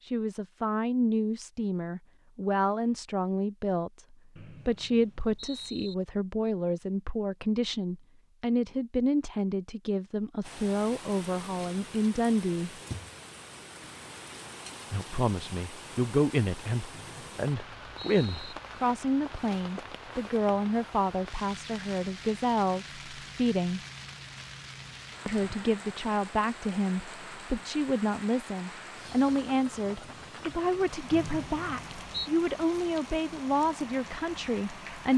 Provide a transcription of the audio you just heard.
She was a fine new steamer, well and strongly built, but she had put to sea with her boilers in poor condition, and it had been intended to give them a thorough overhauling in Dundee. Now promise me you'll go in it and win. Crossing the plain, the girl and her father passed a herd of gazelles, feeding. Her to give the child back to him, but she would not listen, and only answered, "If I were to give her back, you would only obey the laws of your country, and